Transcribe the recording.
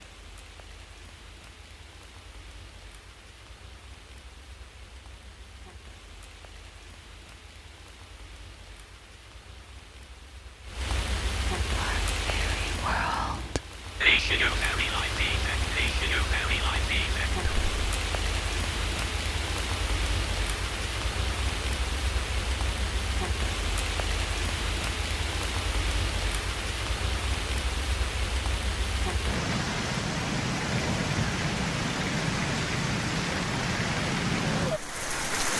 (no speech)